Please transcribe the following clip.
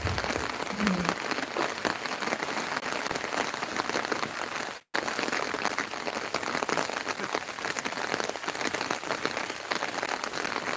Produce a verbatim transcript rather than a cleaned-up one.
Mhm.